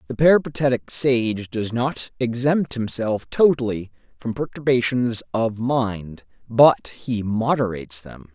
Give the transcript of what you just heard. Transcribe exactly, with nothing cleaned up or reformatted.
The peripatetic sage does not exempt himself totally from perturbations of mind, but he moderates them.